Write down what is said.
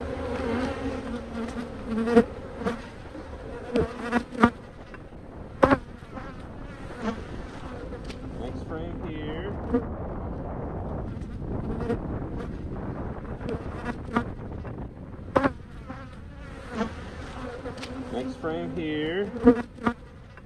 Next frame here. Next frame here.